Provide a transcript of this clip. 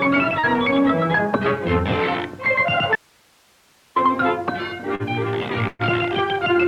(no speech)